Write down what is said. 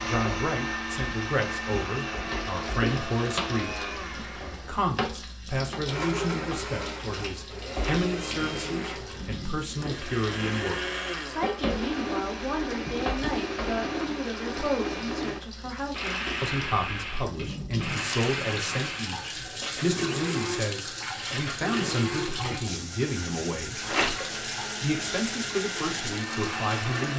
John Bright sent regrets over our friend Horace Greeley. Congress passed resolutions of respect for his eminent services and personal purity in work. Psyche, meanwhile, wandered day and night about food of their foes in search of her husband. 1,000 copies published and to be sold at a cent each. Mr. Greeley says, "We found some difficulty in giving them away. The expenses for the first week were $500.